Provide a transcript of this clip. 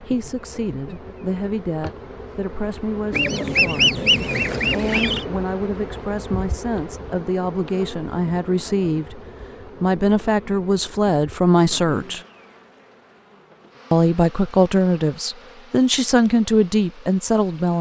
He succeeded. The heavy debt that oppressed me was discharged, and when I would have expressed my sense of the obligation I had received, my benefactor was fled from my search. By quick alternatives. Then she sunk into a deep and settled melancholy.